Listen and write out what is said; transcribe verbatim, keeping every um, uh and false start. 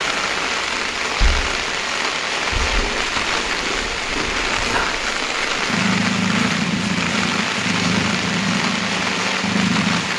(no speech)